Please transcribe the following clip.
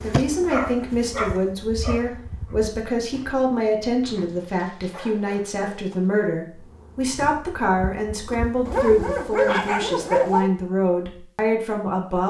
The reason I think Mr. Woods was here was because he called my attention to the fact a few nights after the murder. We stopped the car and scrambled through the thorny bushes that lined the road, fired from above